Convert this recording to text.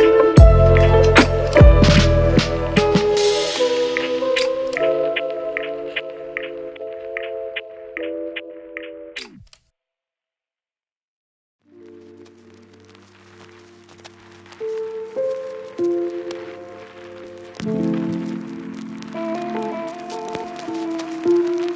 (no speech)